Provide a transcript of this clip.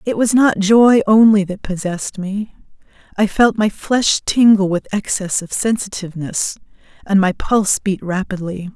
It was not joy only that possessed me. I felt my flesh tingle with excess of sensitiveness, and my pulse beat rapidly.